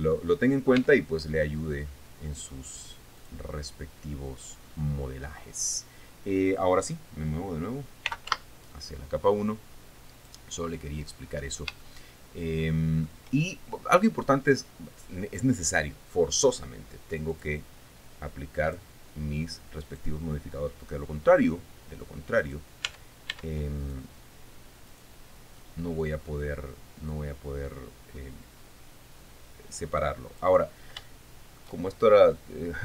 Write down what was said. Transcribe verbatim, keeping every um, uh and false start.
lo, lo tenga en cuenta y pues le ayude en sus respectivos modelajes. Eh, ahora sí, me muevo de nuevo hacia la capa uno. Solo le quería explicar eso. Eh, y algo importante es, es necesario, forzosamente, tengo que aplicar mis respectivos modificadores, porque de lo contrario, de lo contrario, eh, no voy a poder, no voy a poder eh, separarlo. Ahora, como esto era... Eh,